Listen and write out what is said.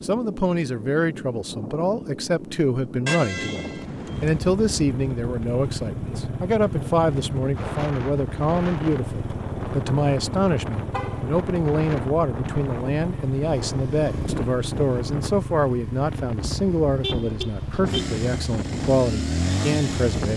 Some of the ponies are very troublesome, but all except 2 have been running today. And until this evening, there were no excitements. I got up at 5 this morning to find the weather calm and beautiful, but to my astonishment, an opening lane of water between the land and the ice in the bay. Most of our stores, and so far we have not found a single article that is not perfectly excellent in quality and preservation.